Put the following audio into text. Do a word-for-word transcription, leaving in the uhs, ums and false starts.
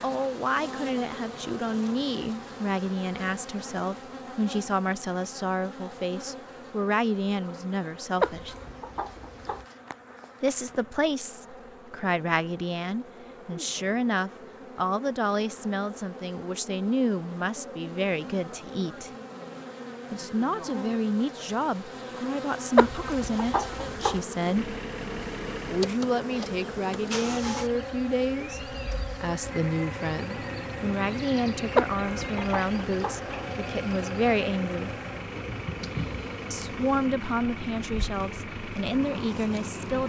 Oh, why couldn't it have chewed on me? Raggedy Ann asked herself when she saw Marcella's sorrowful face, for Raggedy Ann was never selfish. "This is the place!" cried Raggedy Ann, and sure enough, all the dollies smelled something which they knew must be very good to eat. "It's not a very neat job, and I got some puckers in it," she said. "Would you let me take Raggedy Ann for a few days?" asked the new friend. When Raggedy Ann took her arms from around Boots, the kitten was very angry. It swarmed upon the pantry shelves, and in their eagerness spilled